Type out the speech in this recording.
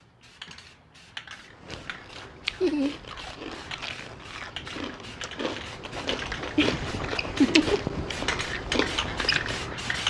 (no speech)